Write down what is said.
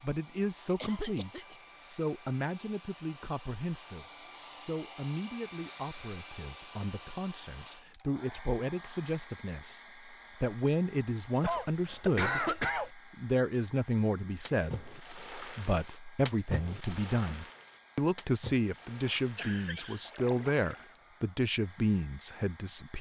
but it is so complete, so imaginatively comprehensive, so immediately operative on the conscience through its poetic suggestiveness, that when it is once understood, there is nothing more to be said, but everything to be done. He looked to see if the dish of beans was still there. The dish of beans had disappeared.